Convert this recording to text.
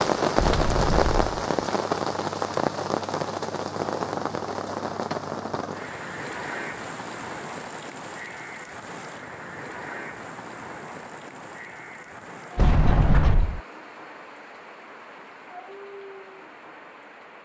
(no speech)